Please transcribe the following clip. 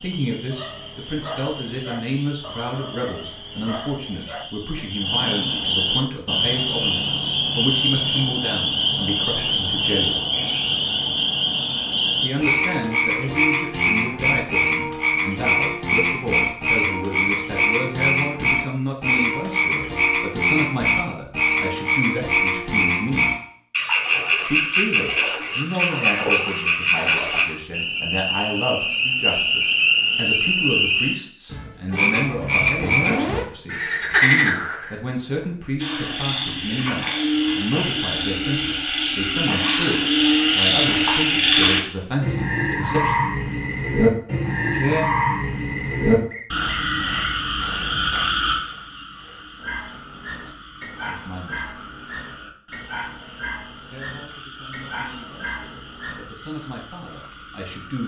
Thinking of this, the prince felt as if a nameless crowd of rebels and unfortunates were pushing him violently to the point of the highest obelisk, from which he must tumble down and be crushed into jelly. He understands that every Egyptian would die for him, and thou, first of all, tell her worthiness that were Herhor to become not merely viceroy, but the son of my father, I should do that which pleased me. Speak freely. You know the natural goodness of my disposition, and that I love to do justice. As a pupil of the priests, and a member of the highest aristocracy, he knew that when certain priests had fasted many months and mortified their senses, they summoned spirits, while others sprinkled spirits as a fancy for deception. Was my Herhor to become not merely viceroy, but the son of my father, I should do